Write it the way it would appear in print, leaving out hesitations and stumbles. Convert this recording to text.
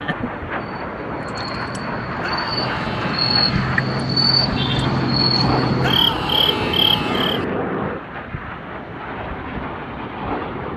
(no speech)